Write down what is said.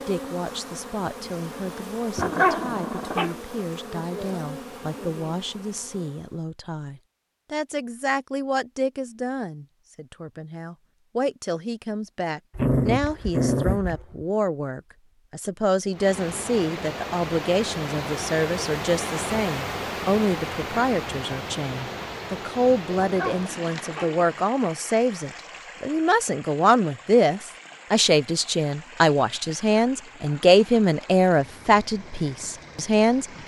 Dick watched the spot till he heard the voice of the tide between the piers die down, like the wash of the sea at low tide. "That's exactly what Dick has done," said Torpenhow. "Wait till he comes back. Now he has thrown up war work. I suppose he doesn't see that the obligations of the service are just the same, only the proprietors are chained. The cold-blooded insolence of the work almost saves it. But he mustn't go on with this." I shaved his chin, I washed his hands, and gave him an air of fatted peace.